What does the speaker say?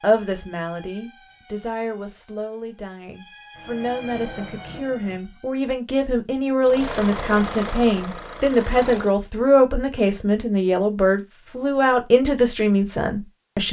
of this malady, Desire was slowly dying, for no medicine could cure him or even give him any relief from his constant pain. Then the peasant girl threw open the casement and the yellow bird flew out into the streaming sun.